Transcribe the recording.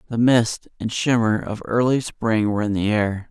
The mist and shimmer of early spring were in the air.